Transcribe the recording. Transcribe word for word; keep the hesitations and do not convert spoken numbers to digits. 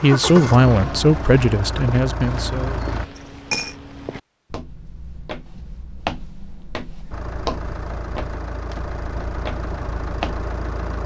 He is so violent, so prejudiced, and has been so...